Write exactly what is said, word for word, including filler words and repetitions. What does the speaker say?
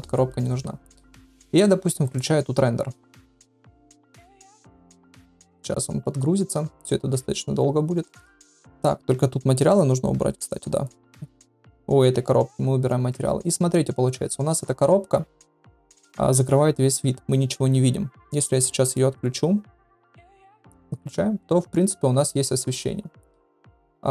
коробка не нужна. И я, допустим, включаю тут рендер. Сейчас он подгрузится. Все это достаточно долго будет. Так, только тут материалы нужно убрать, кстати, да. У этой коробки мы убираем материалы. И смотрите, получается, у нас эта коробка а, закрывает весь вид. Мы ничего не видим. Если я сейчас ее отключу, отключаем, то, в принципе, у нас есть освещение.